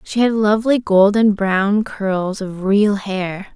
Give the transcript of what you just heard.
She had lovely golden brown curls of real hair.